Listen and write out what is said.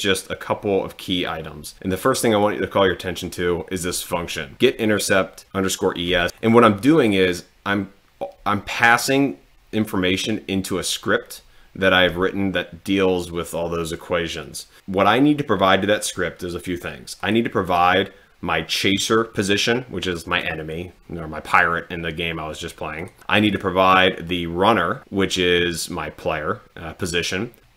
just a couple of key items. And the first thing I want you to call your attention to is this function, get_intercept_es. And what I'm doing is I'm passing information into a script that I've written that deals with all those equations. What I need to provide to that script is a few things. I need to provide my chaser position, which is my enemy, or my pirate in the game I was just playing. I need to provide the runner, which is my player position.